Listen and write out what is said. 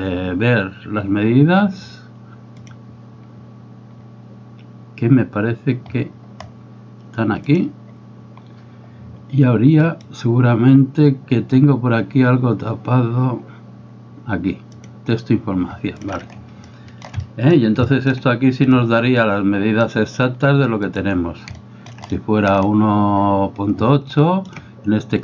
ver las medidas, que me parece que están aquí, y habría seguramente que tengo por aquí algo tapado aquí, texto información, vale. Y entonces esto aquí sí nos daría las medidas exactas de lo que tenemos. Si fuera 1.8, en este